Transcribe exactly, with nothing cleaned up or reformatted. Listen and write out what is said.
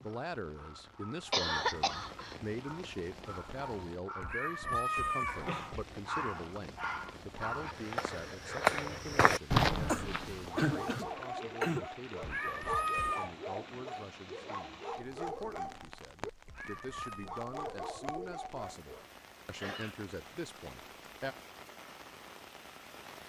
The latter is, in this form of turbine, made in the shape of a paddle wheel of very small circumference but considerable length, the paddles being set at such an inclination as to obtain the greatest possible rotating from the outward rushing steam. It is important, he said, that this should be done as soon as possible. Rushing enters at this point.